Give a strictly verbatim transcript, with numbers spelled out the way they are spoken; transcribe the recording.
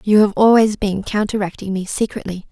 You have always been counteracting me secretly.